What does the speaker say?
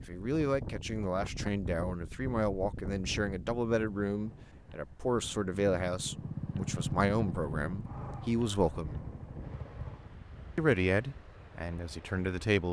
If you really like catching the last train down, a 3-mile walk, and then sharing a double-bedded room at a poor sort of alehouse, which was my own program, he was welcome. "You ready, Ed?" And as he turned to the table,